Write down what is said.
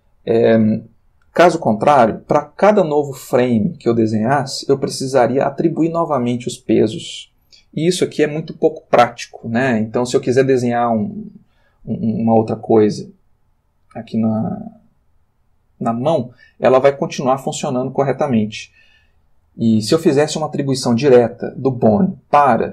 Caso contrário, para cada novo frame que eu desenhasse, eu precisaria atribuir novamente os pesos. E isso aqui é muito pouco prático, né? Então, se eu quiser desenhar uma outra coisa aqui na mão, ela vai continuar funcionando corretamente. E se eu fizesse uma atribuição direta do bone para